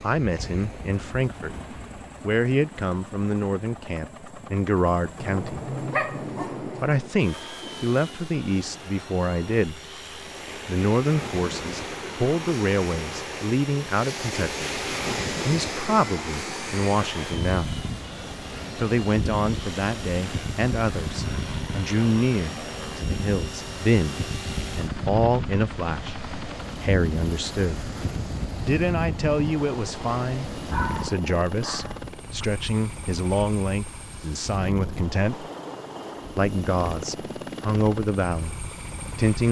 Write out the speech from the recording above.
I met him in Frankfurt, where he had come from the northern camp in Girard County. But I think he left for the east before I did. The northern forces pulled the railways leading out of Kentucky, and he's probably in Washington now. So they went on for that day and others, and drew near to the hills. Then, and all in a flash, Harry understood. "Didn't I tell you it was fine?" said Jarvis, stretching his long length and sighing with content. Like gauze hung over the valley, tinting